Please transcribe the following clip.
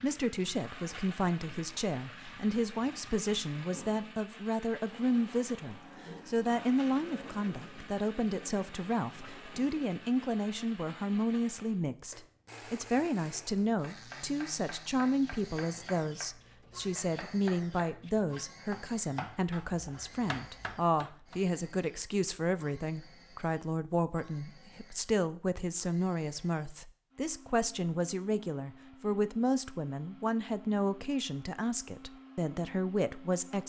Mr. Touchette was confined to his chair, and his wife's position was that of rather a grim visitor, so that in the line of conduct that opened itself to Ralph, duty and inclination were harmoniously mixed. "It's very nice to know two such charming people as those," she said, meaning by those her cousin and her cousin's friend. "Ah, he has a good excuse for everything," cried Lord Warburton, still with his sonorous mirth. This question was irregular, for with most women one had no occasion to ask it. Said that her wit was excellent.